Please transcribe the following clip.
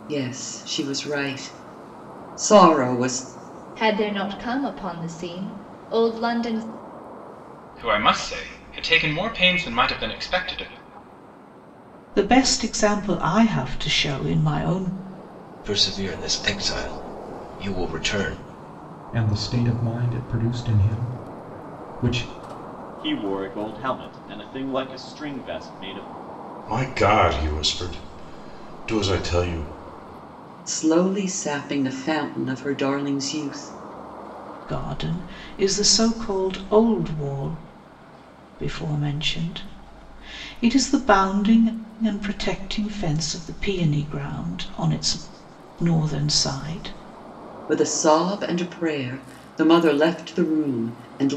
Yes, she was right. Sorrow was... Had there not come upon the scene, old London... Who, I must say, had taken more pains than might have been expected of him. The best example I have to show in my own... Persevere in this exile. You will return. And the state of mind it produced in him, which... He wore a gold helmet, and a thing like a string vest made of... My God, he whispered. Do as I tell you. Slowly sapping the fountain of her darling's youth. Garden is the so-called old wall, before mentioned. It is the bounding and protecting fence of the peony ground on its northern side. With a sob and a prayer, the mother left the room and